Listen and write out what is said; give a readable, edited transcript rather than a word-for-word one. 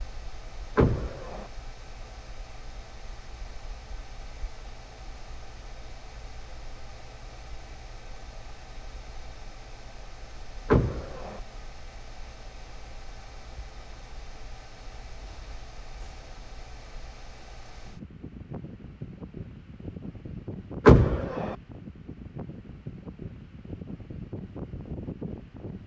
(no speech)